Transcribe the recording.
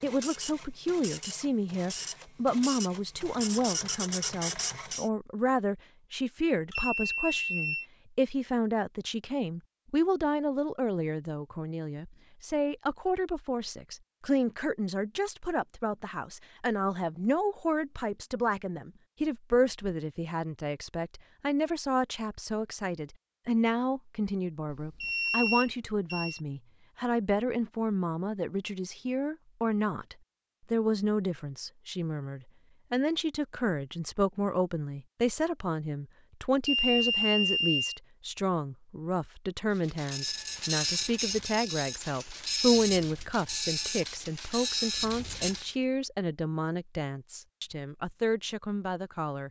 It would look so peculiar to see me here, but Mamma was too unwell to come herself, or rather, she feared Papa's questioning if he found out that she came. We will dine a little earlier, though, Cornelia, say 6:15. Clean curtains are just put up throughout the house, and I'll have no horrid pipes to blacken them." He'd have burst with it if he hadn't, I expect. I never saw a chap so excited. "And now," continued Barbara, "I want you to advise me. Had I better inform Mamma that Richard is here or not?" There was no difference, she murmured. And then she took courage and spoke more openly. They set upon him, 20 pairs of hands at least, strong, rough, determined hands, not to speak of the Tagrag's help, who went in with cuffs and kicks and pokes and taunts and cheers and a demonic dance. A third shook him by the collar.